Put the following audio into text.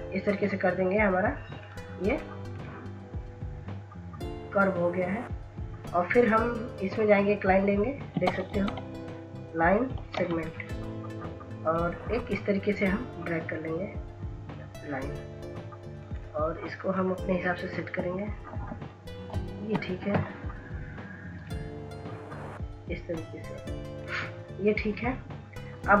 इस तरीके से कर देंगे। हमारा ये कर्व हो गया है। और फिर हम इसमें जाएंगे, एक लाइन लेंगे, देख सकते हो लाइन सेगमेंट, और एक इस तरीके से हम ड्रैग कर लेंगे लाइन, और इसको हम अपने हिसाब से सेट करेंगे। ये ठीक है, इस तरीके से ये ठीक है। अब